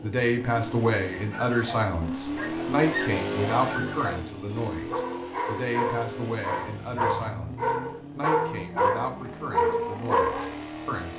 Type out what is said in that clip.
The day passed away in utter silence. Night came without recurrence of the noise. The day passed away in utter silence. Night came without recurrence of the noise.